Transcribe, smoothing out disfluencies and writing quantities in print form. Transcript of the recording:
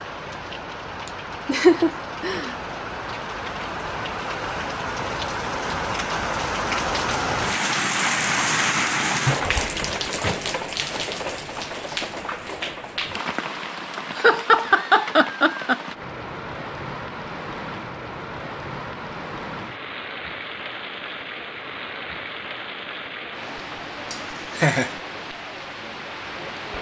(no speech)